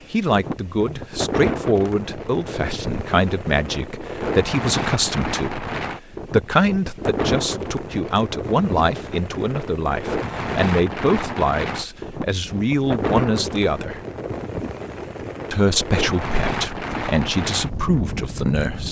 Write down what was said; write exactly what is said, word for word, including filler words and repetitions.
He liked the good, straightforward, old-fashioned kind of magic that he was accustomed to. The kind that just took you out of one life into another life, and made both lives as real one as the other. Her special pet, and she disapproved of the nurse.